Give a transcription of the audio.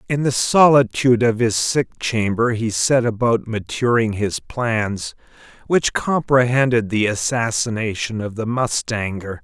In the solitude of his sick chamber, he set about maturing his plans, which comprehended the assassination of the mustanger,